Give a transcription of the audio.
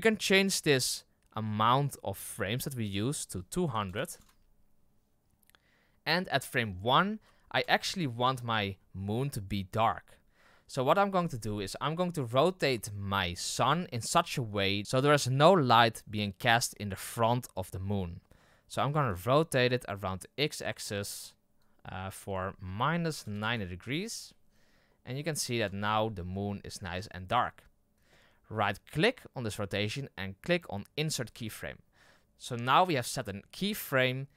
We can change this amount of frames that we use to 200. And at frame 1, I actually want my moon to be dark. So what I'm going to do is I'm going to rotate my sun in such a way so there is no light being cast in the front of the moon. So I'm going to rotate it around the x-axis for minus 90 degrees. And you can see that now the moon is nice and dark. Right click on this rotation and click on insert keyframe. So now we have set a keyframe